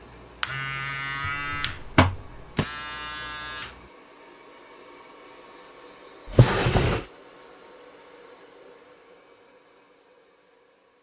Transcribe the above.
(no speech)